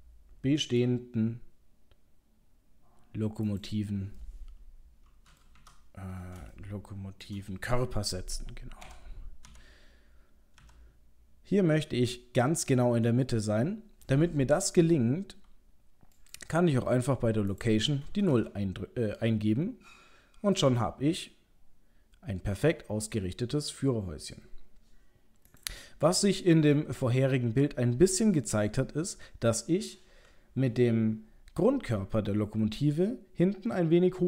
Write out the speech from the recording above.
bestehenden Lokomotiven Körper setzen. Genau. Hier möchte ich ganz genau in der Mitte sein. Damit mir das gelingt, kann ich auch einfach bei der Location die 0 eingeben und schon habe ich ein perfekt ausgerichtetes Führerhäuschen. Was sich in dem vorherigen Bild ein bisschen gezeigt hat, ist, dass ich mit dem Grundkörper der Lokomotive hinten ein wenig